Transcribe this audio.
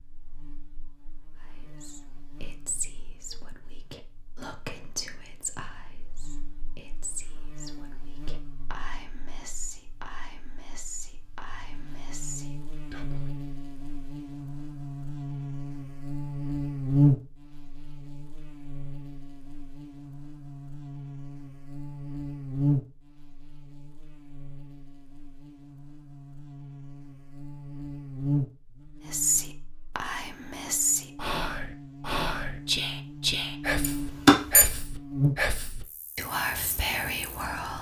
It sees what we can. Look into its eyes. It sees what we can. I miss you. I miss you. I miss you.